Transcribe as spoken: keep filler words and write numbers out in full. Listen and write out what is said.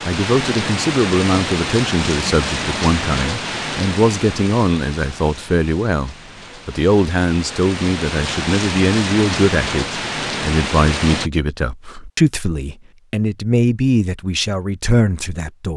I devoted a considerable amount of attention to the subject at one time, and was getting on, as I thought, fairly well. But the old hands told me that I should never be any real good at it, and advised me to give it up. Truthfully, and it may be that we shall return to that door.